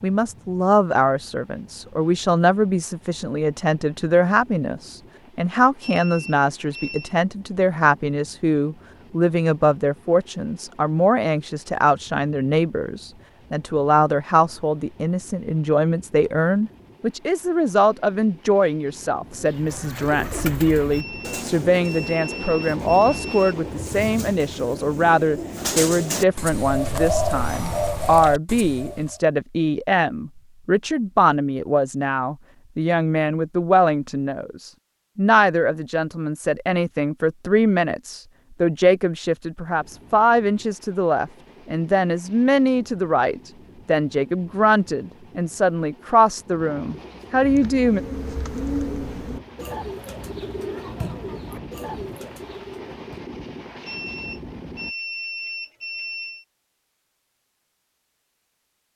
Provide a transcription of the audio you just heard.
We must love our servants, or we shall never be sufficiently attentive to their happiness. And how can those masters be attentive to their happiness who, living above their fortunes, are more anxious to outshine their neighbors than to allow their household the innocent enjoyments they earn? Which is the result of enjoying yourself, said Mrs. Durant severely, surveying the dance program, all scored with the same initials, or rather, they were different ones this time. R.B. instead of E.M. Richard Bonamy it was now, the young man with the Wellington nose. Neither of the gentlemen said anything for 3 minutes, though Jacob shifted perhaps 5 inches to the left, and then as many to the right. Then Jacob grunted, and suddenly crossed the room. How do you do,